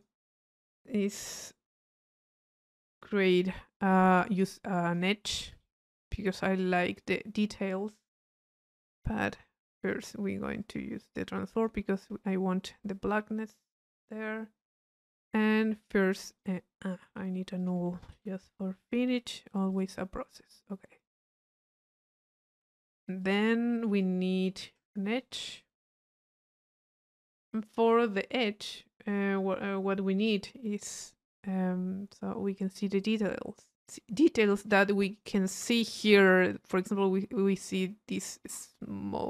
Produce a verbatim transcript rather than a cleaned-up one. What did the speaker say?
is create uh use an edge because I like the details, but first we're going to use the transform because I want the blackness there. And first uh, uh, I need a null just for finish, always a process. Okay, and then we need an edge. And for the edge uh, what, uh, what we need is um so we can see the details details that we can see here. For example, we, we see this small